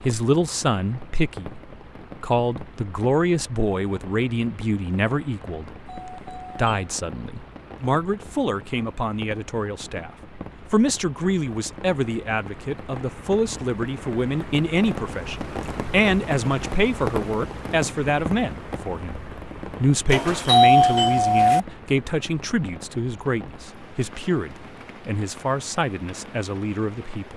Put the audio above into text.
His little son, Picky, called the glorious boy with radiant beauty never equaled, died suddenly. Margaret Fuller came upon the editorial staff, for Mr. Greeley was ever the advocate of the fullest liberty for women in any profession, and as much pay for her work as for that of men for him. Newspapers from Maine to Louisiana gave touching tributes to his greatness, his purity, and his far-sightedness as a leader of the people.